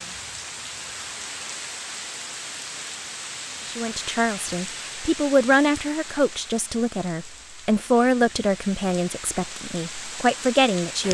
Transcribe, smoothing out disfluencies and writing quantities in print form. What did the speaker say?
She went to Charleston. People would run after her coach just to look at her, and Flora looked at her companions expectantly, quite forgetting that she